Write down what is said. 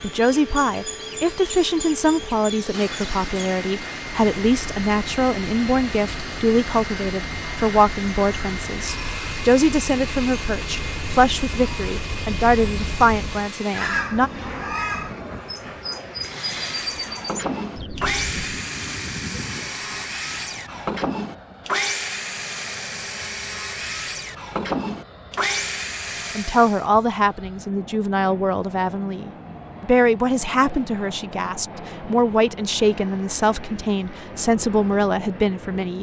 Josie Pye, if deficient in some qualities that make for popularity, had at least a natural and inborn gift, duly cultivated, for walking board fences. Josie descended from her perch, flushed with victory, and darted a defiant glance at Anne. Not and tell her all the happenings in the juvenile world of Avonlea. "Barry, what has happened to her?" she gasped, more white and shaken than the self-contained, sensible Marilla had been for many years.